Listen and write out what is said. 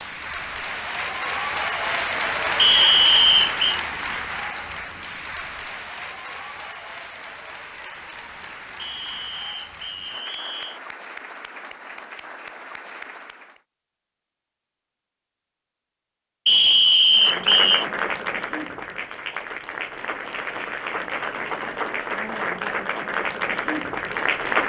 (no speech)